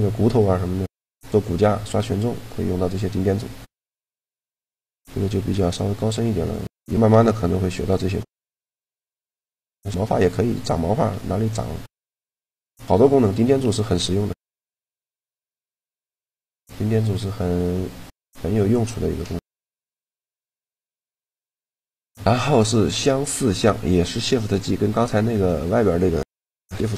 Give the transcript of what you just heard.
那个骨头啊什么的，做骨架、刷权重会用到这些顶点组，这个就比较稍微高深一点了，你慢慢的可能会学到这些。毛发也可以长毛发，哪里长，好多功能顶点组是很实用的，顶点组是很有用处的一个功能。然后是相似项，也是 Shift 键跟刚才那个外边那个 Shift